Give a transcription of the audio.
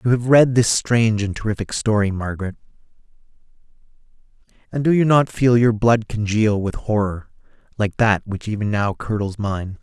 You have read this strange and terrific story, Margaret. And do you not feel your blood congeal with horror, like that which even now curdles mine?